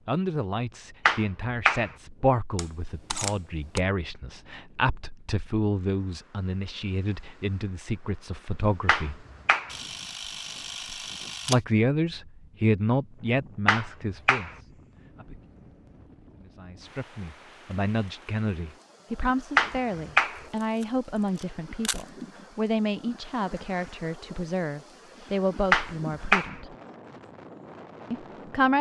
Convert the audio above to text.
Under the lights, the entire set sparkled with a tawdry garishness, apt to fool those uninitiated into the secrets of photography. Like the others, he had not yet masked his face. His eyes struck me, and I nudged Kennedy. He promises fairly, and I hope among different people, where they may each have a character to preserve, they will both be more prudent. Comrade